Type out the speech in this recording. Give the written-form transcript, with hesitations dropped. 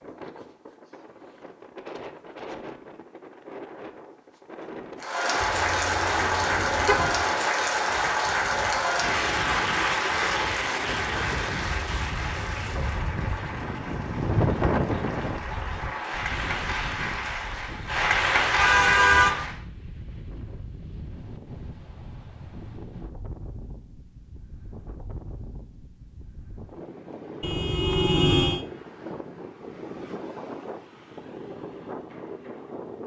(no speech)